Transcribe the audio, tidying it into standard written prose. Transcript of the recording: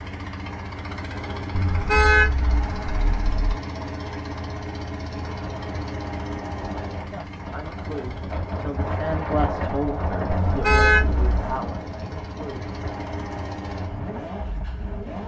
I'm a clue. So the sandglass told her it was the blue tower. I'm a clue.